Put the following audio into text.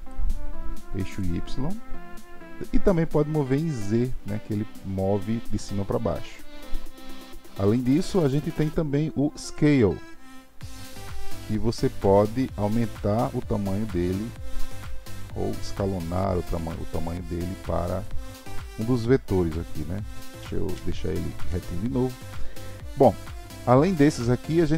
eixo Y, e também pode mover em Z, né, que ele move de cima para baixo. Além disso, a gente tem também o Scale, e você pode aumentar o tamanho dele ou escalonar o tamanho dele para um dos vetores aqui, né? Deixa eu deixar ele retinho de novo. Bom, além desses aqui, a gente